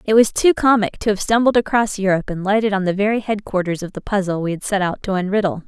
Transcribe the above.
It was too comic to have stumbled across Europe and lighted on the very headquarters of the puzzle we had set out to unriddle.